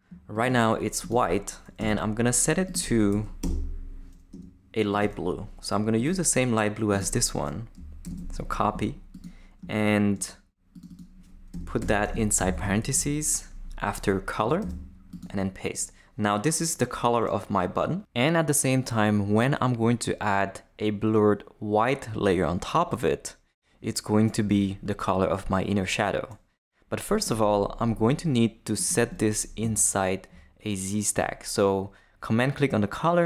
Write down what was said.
Right now it's white, and I'm gonna set it to a light blue. So I'm gonna use the same light blue as this one. So copy and put that inside parentheses after color, and then paste. Now this is the color of my button, and at the same time, when I'm going to add a blurred white layer on top of it, it's going to be the color of my inner shadow. But first of all, I'm going to need to set this inside a Z stack. So command click on the color